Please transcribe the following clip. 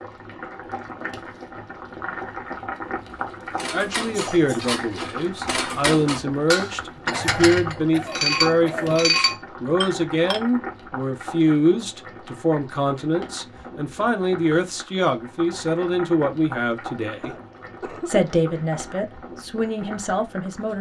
Gradually appeared above the waves, islands emerged, disappeared beneath temporary floods, rose again, were fused to form continents, and finally the Earth's geography settled into what we have today, said David Nesbitt, swinging himself from his motor